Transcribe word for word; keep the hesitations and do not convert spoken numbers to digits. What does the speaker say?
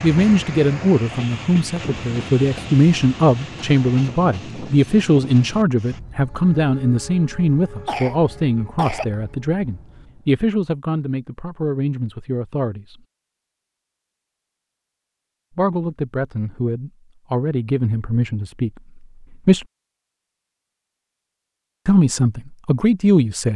We've managed to get an order from the Home Secretary for the exhumation of Chamberlain's body. The officials in charge of it have come down in the same train with us. We're all staying across there at the Dragon. The officials have gone to make the proper arrangements with your authorities. Bargle looked at Breton, who had already given him permission to speak. Mister Tell me something. A great deal, you said.